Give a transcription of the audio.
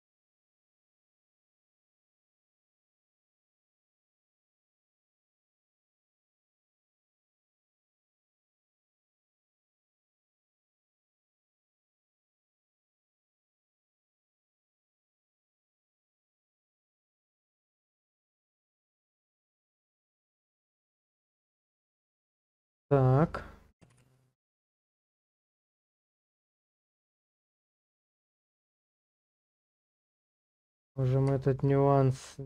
Так. Можем этот нюанс